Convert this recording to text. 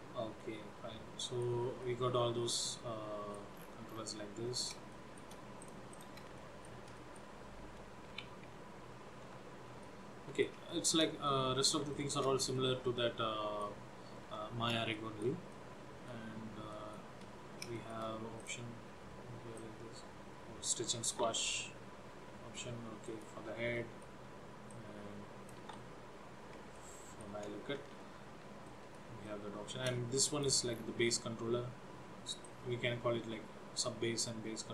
Okay, fine. So we got all those controllers like this. Okay, it's like rest of the things are all similar to that Maya rig only, and we have option here like this, stitch and squash option. Okay, for the head and for my lookup, we have that option, and this one is like the base controller. So we can call it like sub base and base controller.